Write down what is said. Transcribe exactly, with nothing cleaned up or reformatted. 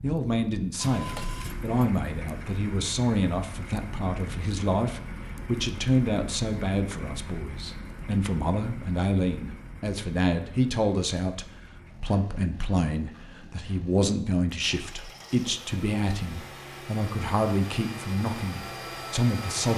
The old man didn't say it, but I made out that he was sorry enough for that part of his life which had turned out so bad for us boys, and for Mother and Aileen. As for Dad, he told us out, plump and plain, that he wasn't going to shift. Itched to be at him, and I could hardly keep from knocking some of the salt